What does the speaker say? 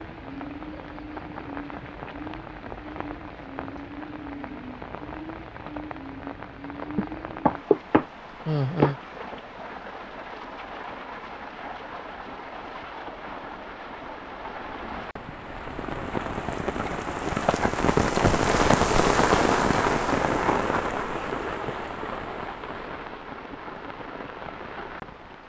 Mm.